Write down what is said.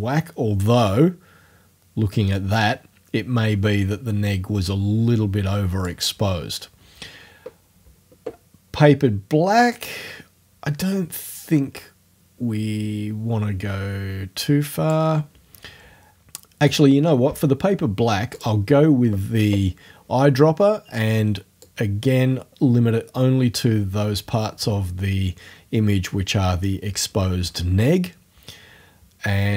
whack, although looking at that, it may be that the neg was a little bit overexposed. Papered black, I don't think we want to go too far. Actually, you know what? For the paper black, I'll go with the eyedropper and again limit it only to those parts of the image which are the exposed neg. And